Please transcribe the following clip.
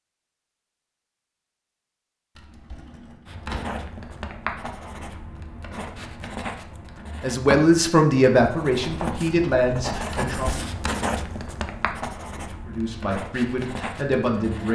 as well as from the evaporation from heated lands and produced by frequent and abundant rain.